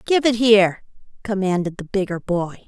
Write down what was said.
"Give it here," commanded the bigger boy.